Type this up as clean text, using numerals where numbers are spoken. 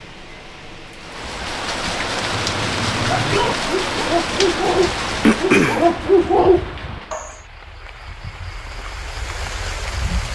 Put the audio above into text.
(no speech)